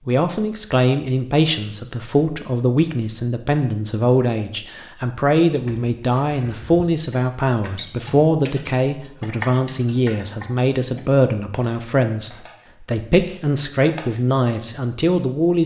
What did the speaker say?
We often exclaim in impatience at the thought of the weakness and dependence of old age, and pray that we may die in the fullness of our powers, before the decay of advancing years has made us a burden upon our friends. They pick and scrape with knives until the wall is